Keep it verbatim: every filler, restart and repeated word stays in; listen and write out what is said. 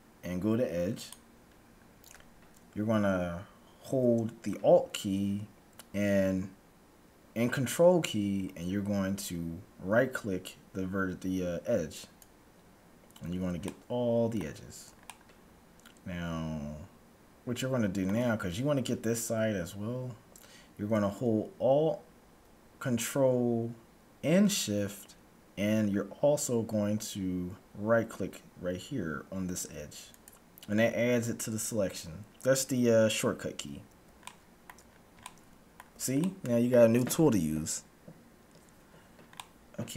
and go to Edge. You're going to hold the Alt key and and Control key, and you're going to right click the vert the uh, edge, and you're going to get all the edges. Now what you're going to do now, because you want to get this side as well, you're going to hold Alt, Control, and Shift, and you're also going to right click right here on this edge, and that adds it to the selection. That's the uh, shortcut key. See, now you got a new tool to use. Okay.